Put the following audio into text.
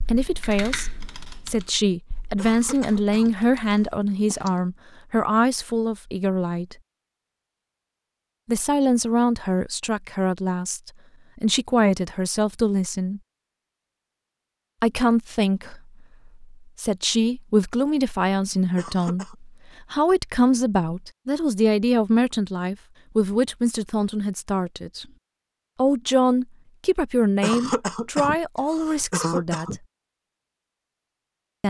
"And if it fails?" said she, advancing and laying her hand on his arm, her eyes full of eager light. The silence around her struck her at last, and she quieted herself to listen. "I can't think," said she, with gloomy defiance in her tone, "how it comes about." That was the idea of merchant life with which Mr. Thornton had started. "Oh, John, keep up your name. Try all risks for that."